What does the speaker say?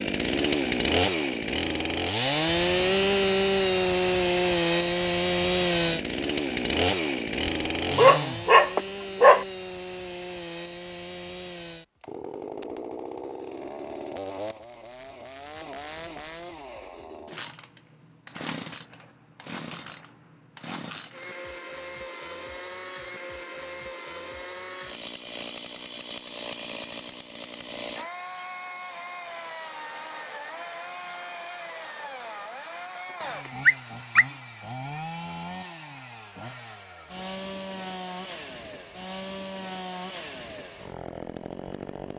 (no speech)